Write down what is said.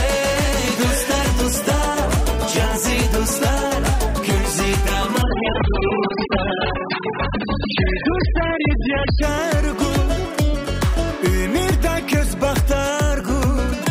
(no speech)